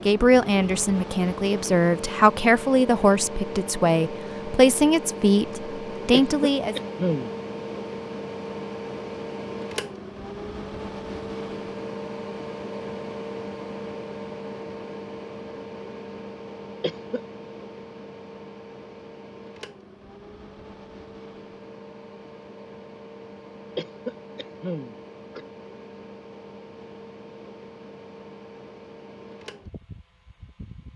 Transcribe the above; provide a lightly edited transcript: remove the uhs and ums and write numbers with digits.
Gabriel Anderson mechanically observed how carefully the horse picked its way, placing its feet daintily as...